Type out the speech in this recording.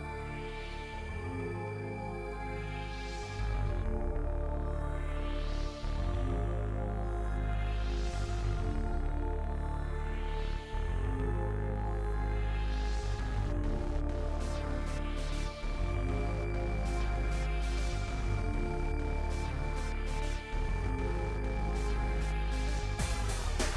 (no speech)